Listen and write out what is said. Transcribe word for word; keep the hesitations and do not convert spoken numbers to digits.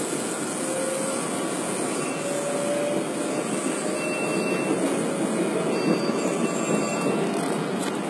(no speech)